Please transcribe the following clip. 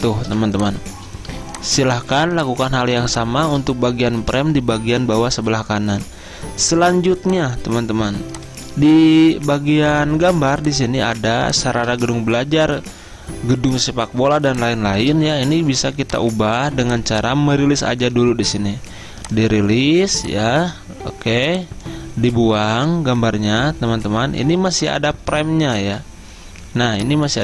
Tuh teman-teman, silahkan lakukan hal yang sama untuk bagian frame di bagian bawah sebelah kanan. Selanjutnya teman-teman, di bagian gambar di sini ada sarana gedung belajar, gedung sepak bola dan lain-lain ya. Ini bisa kita ubah dengan cara merilis aja dulu di sini. Dirilis ya. Oke. Dibuang gambarnya teman-teman. Ini masih ada frame-nya ya. Nah, ini masih